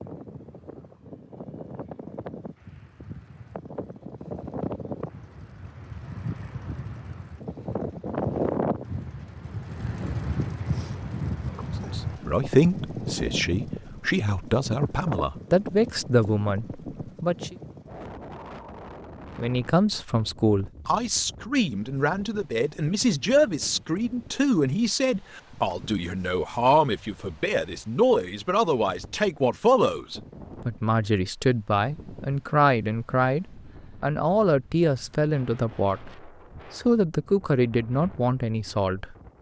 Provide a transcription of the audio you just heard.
"I think," says she outdoes our Pamela. That vexed the woman, but when he comes from school, I screamed and ran to the bed, and Mrs. Jervis screamed too, and he said, "I'll do you no harm if you forbear this noise, but otherwise take what follows." But Marjorie stood by and cried, and all her tears fell into the pot, so that the cookery did not want any salt.